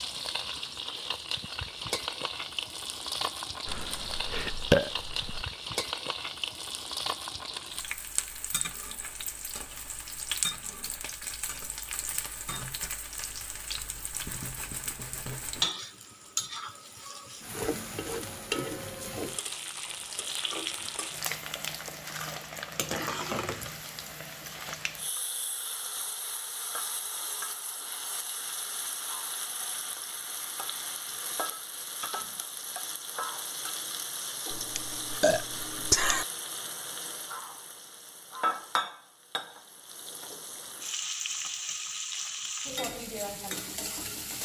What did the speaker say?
Video